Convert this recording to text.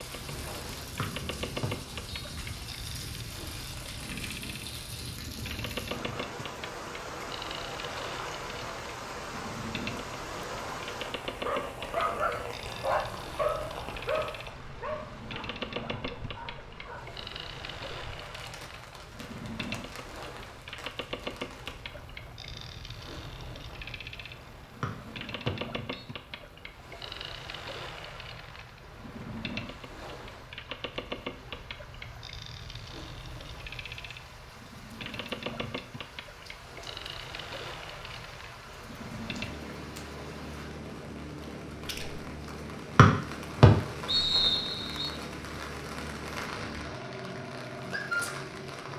(no speech)